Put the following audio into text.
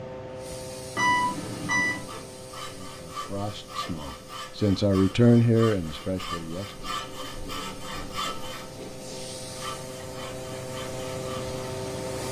Frost smoke. Since our return here, and especially yesterday.